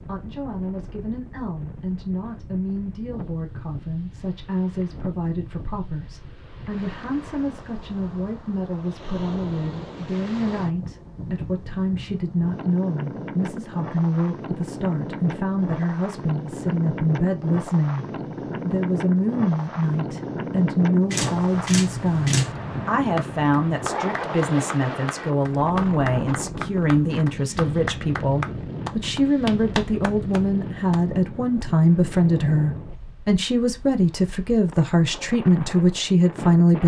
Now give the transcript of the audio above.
Aunt Joanna was given an elm and not a mean deal-board coffin such as is provided for paupers, and the handsome escutcheon of white metal was put on the lid. During the night, at what time she did not know, Mrs. Hockin awoke with a start and found that her husband was sitting up in bed listening. There was a moon that night, and no clouds in the sky. I have found that strict business methods go a long way in securing the interest of rich people. But she remembered that the old woman had at one time befriended her, and she was ready to forgive the harsh treatment to which she had finally been